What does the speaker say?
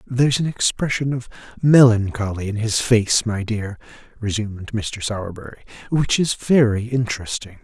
"There's an expression of melancholy in his face, my dear," resumed Mr. Sowerberry, "which is very interesting.